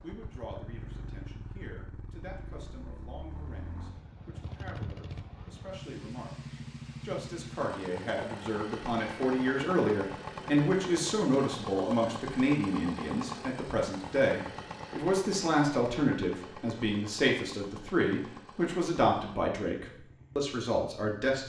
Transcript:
We would draw the reader's attention here to that custom of long harangues which Paveler especially remarked, just as Cartier had observed upon it 40 years earlier, and which is so noticeable amongst the Canadian Indians at the present day. It was this last alternative, as being the safest of the three, which was adopted by Drake. Those results are destined